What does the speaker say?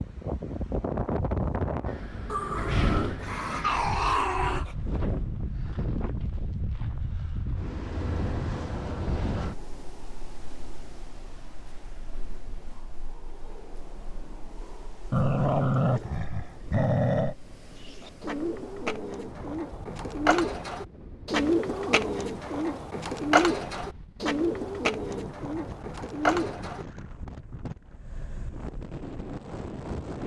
(no speech)